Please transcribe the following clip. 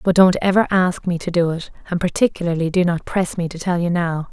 but don't ever ask me to do it, and particularly do not press me to tell you now.